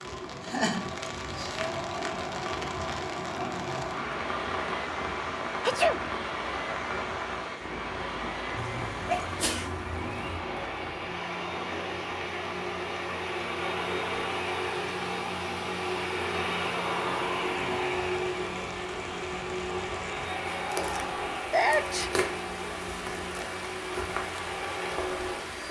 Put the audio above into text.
(no speech)